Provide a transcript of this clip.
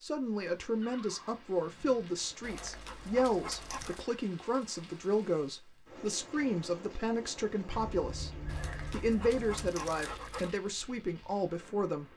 Suddenly, a tremendous uproar filled the streets. Yells, the clicking grunts of the Drilgos, the screams of the panic-stricken populace. The invaders had arrived, and they were sweeping all before them.